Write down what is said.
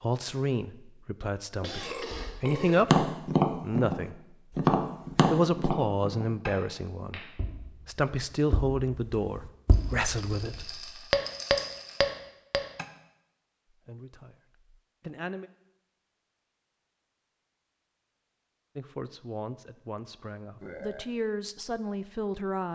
"All serene," replied Stumpy. "Anything up?" "Nothing." There was a pause, an embarrassing one. Stumpy, still holding the door, wrestled with it and retired. An animal for its wants at once sprang up. The tears suddenly filled her eyes.